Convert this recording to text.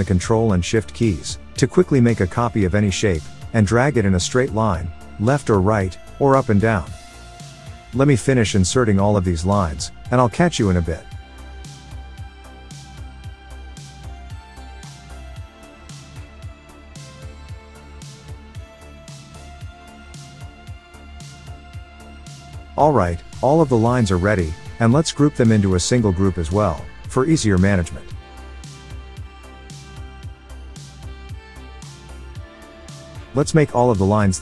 the Control and Shift keys, to quickly make a copy of any shape, and drag it in a straight line, left or right, or up and down. Let me finish inserting all of these lines, and I'll catch you in a bit. Alright, all of the lines are ready, and let's group them into a single group as well, for easier management. Let's make all of the lines